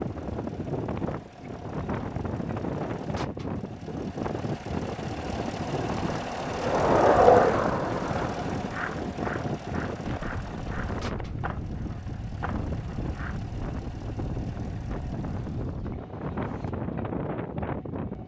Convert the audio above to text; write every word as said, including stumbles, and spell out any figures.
(no speech)